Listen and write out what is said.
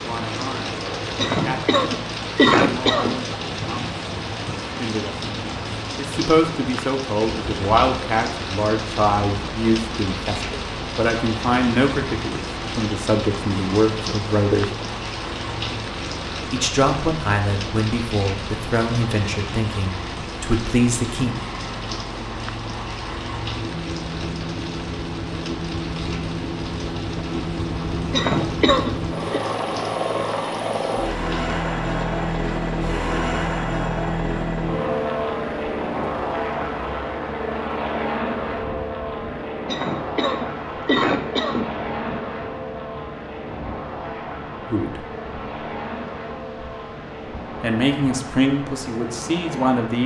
It's supposed to be so called because wild cats of large size used to infest it, but I can find no particulars from the subjects in the works of writers. Each drop one eyelid when before the throne he ventured thinking 'twould please the king. And making a spring, Pussy would seize one of these